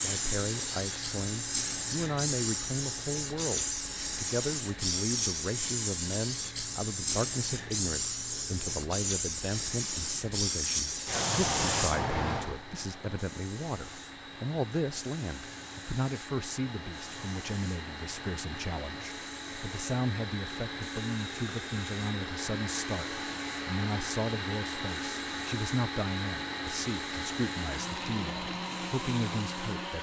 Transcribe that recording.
Well, Perry, I exclaimed, you and I may reclaim a whole world. Together we can lead the races of men out of the darkness of ignorance into the light of advancement and civilization. Look, he cried, pointing to it, this is evidently water, and all this land. I could not at first see the beast from which emanated this fearsome challenge, but the sound had the effect of bringing the two victims around with a sudden start, and then I saw the girl's face. She was not Diane, but ceased to scrutinize the female, hoping against hope that